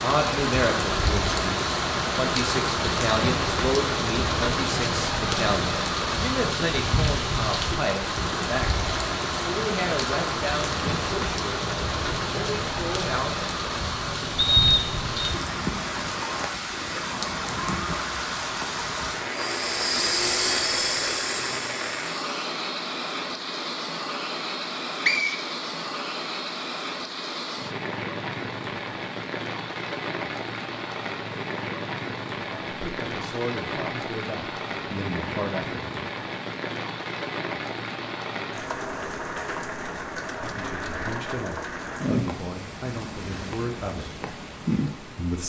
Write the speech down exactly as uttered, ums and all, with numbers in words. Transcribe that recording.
Odd numerical coincidence. twenty-sixth Battalion, road to meet twenty-sixth Battalion. Unit plenty corn cob pipes and tobacco, so we had a wipe down good social with them. Then we strolled out picked up the sword and fought his way back, and then went hard after him. I think we can finish tonight. Love you, boy. I don't believe a word of it. And with